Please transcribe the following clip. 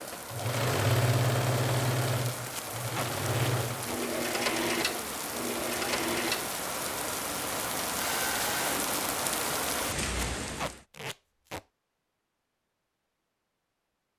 (no speech)